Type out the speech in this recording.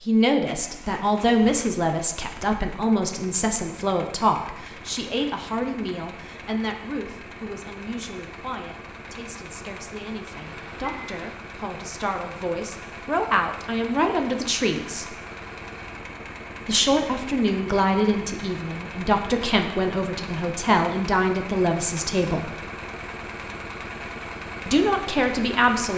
He noticed that although Mrs. Levice kept up an almost incessant flow of talk, she ate a hearty meal, and that Ruth, who was unusually quiet, tasted scarcely anything. "Doctor," called a startled voice, "row out. I am right under the trees." The short afternoon glided into evening, and Dr. Kemp went over to the hotel and dined at the Levices' table. "Do not care to be absolute,